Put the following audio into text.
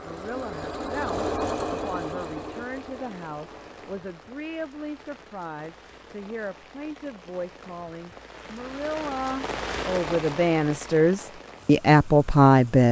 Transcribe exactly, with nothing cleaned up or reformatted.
Marilla herself, upon her return to the house, was agreeably surprised to hear a plaintive voice calling "Marilla" over the banisters, the apple pie bed.